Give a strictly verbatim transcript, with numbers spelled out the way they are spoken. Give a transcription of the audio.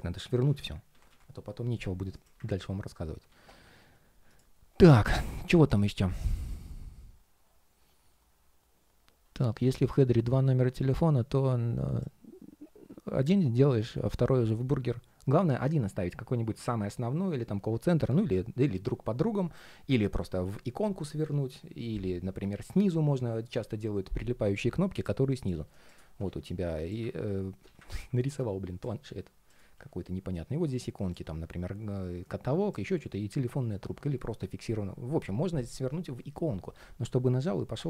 Надо швырнуть все, а то потом нечего будет дальше вам рассказывать. Так, чего там еще? Так, если в хедере два номера телефона, то один делаешь, а второй уже в бургер. Главное один оставить, какой-нибудь самый основной, или там колл-центр, ну или, или друг под другом, или просто в иконку свернуть, или, например, снизу можно, часто делают прилипающие кнопки, которые снизу. Вот у тебя и э, нарисовал, блин, планшет какой-то непонятный. И вот здесь иконки, там, например, каталог, еще что-то, и телефонная трубка, или просто фиксировано. В общем, можно свернуть в иконку, но чтобы нажал и пошел